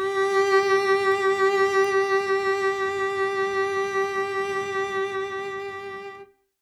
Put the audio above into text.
(no speech)